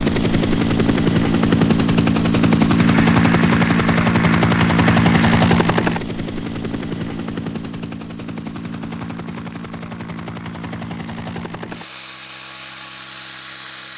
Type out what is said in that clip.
(no speech)